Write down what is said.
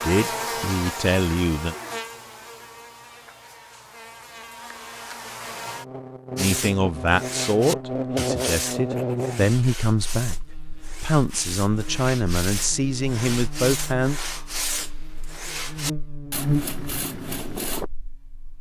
Did he tell you that? Anything of that sort? He suggested. Then he comes back, pounces on the Chinaman and seizing him with both hands.